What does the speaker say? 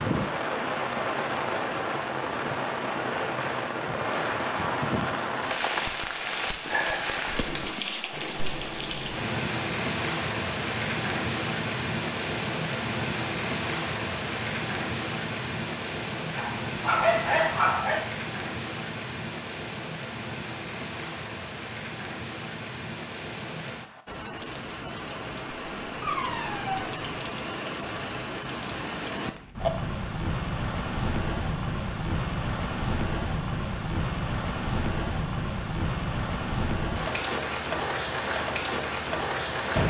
(no speech)